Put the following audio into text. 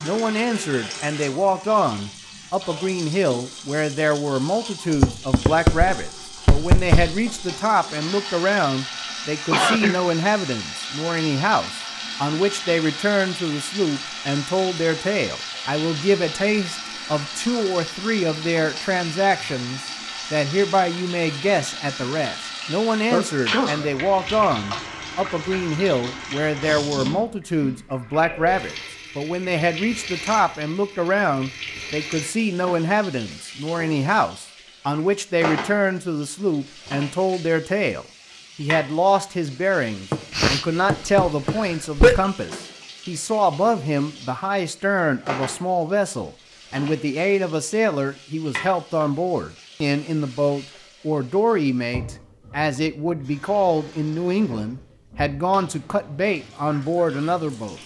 No one answered, and they walked on, up a green hill, where there were multitudes of black rabbits. But when they had reached the top and looked around, they could see no inhabitants, nor any house, on which they returned to the sloop and told their tale. I will give a taste of 2 or 3 of their transactions, that hereby you may guess at the rest. No one answered, and they walked on, up a green hill, where there were multitudes of black rabbits. But when they had reached the top and looked around, they could see no inhabitants, nor any house, on which they returned to the sloop and told their tale. He had lost his bearings, and could not tell the points of the compass. He saw above him the high stern of a small vessel, and with the aid of a sailor he was helped on board. In the boat, or dory mate, as it would be called in New England, had gone to cut bait on board another boat.